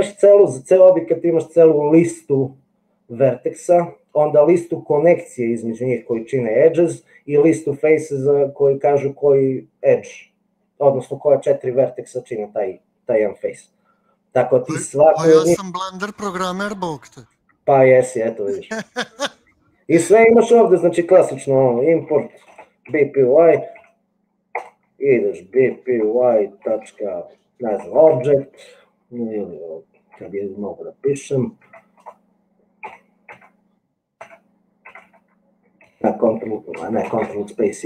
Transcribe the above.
vi kad imaš celu listu vertexa, onda listu konekcije između njih koji čine edges i listu faces koji kažu koji edge, odnosno koja 4 vertexa čine taj jedan face. Tako ti svako... Ja sam Blender programer, bog te. Pa jesi, eto vidiš. I sve imaš ovde, znači klasično import BPY, ideš bpy.object, kad je mogu da pišem, na control space